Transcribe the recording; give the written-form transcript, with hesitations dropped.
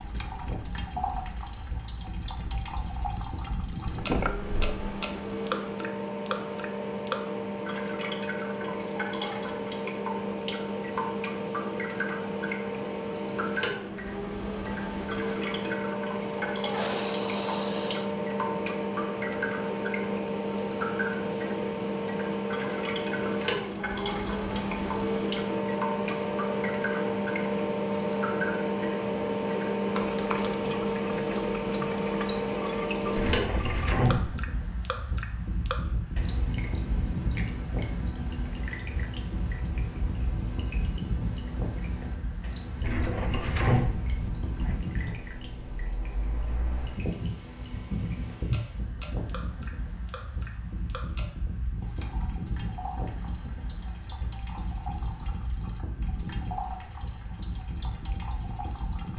(no speech)